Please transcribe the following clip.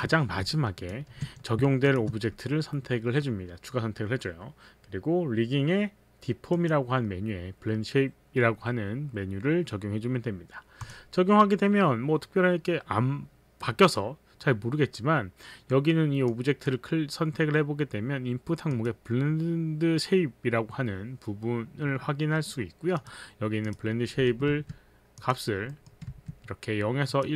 가장 마지막에 적용될 오브젝트를 선택을 해줍니다. 추가 선택을 해줘요. 그리고 리깅의 디폼이라고 한 메뉴에 블렌드 쉐입이라고 하는 메뉴를 적용해주면 됩니다. 적용하게 되면 뭐 특별하게 안 바뀌어서 잘 모르겠지만 여기는 이 오브젝트를 선택을 해보게 되면 인풋 항목에 블렌드 쉐입이라고 하는 부분을 확인할 수 있고요. 여기 있는 블렌드 쉐입을 값을 이렇게 0에서